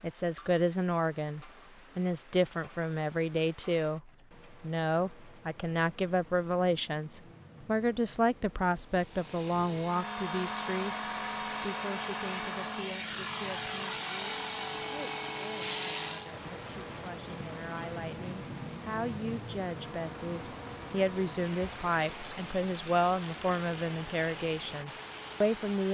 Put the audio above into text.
It's as good as an organ, and is different from every day, too. No, I cannot give up Revelations." Margaret disliked the prospect of the long walk through these streets before she came to the field which she had planned to reach. "Oh, my," said Margaret, her cheek flushing and her eye lightening. "How you judge, Bessy!" He had resumed his pipe, and put his well in the form of an interrogation. "Away from the